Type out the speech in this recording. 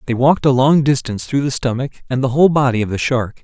They walked a long distance through the stomach and the whole body of the shark.